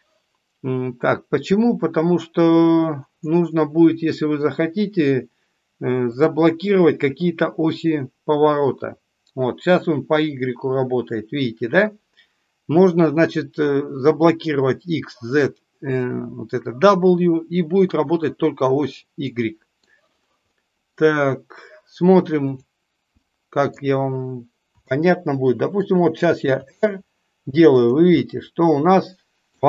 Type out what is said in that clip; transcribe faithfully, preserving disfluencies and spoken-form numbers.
Так, почему? Потому что нужно будет, если вы захотите, заблокировать какие-то оси поворота. Вот, сейчас он по Y работает, видите, да? Можно, значит, заблокировать X, Z, вот это W, и будет работать только ось Y. Так, смотрим, как я вам понятно будет. Допустим, вот сейчас я R делаю, вы видите, что у нас